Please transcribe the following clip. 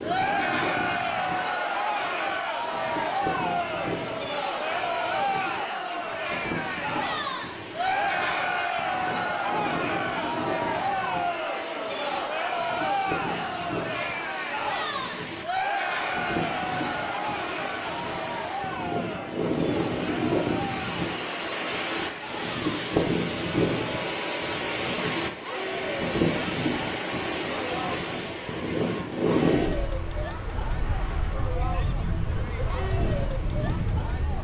(no speech)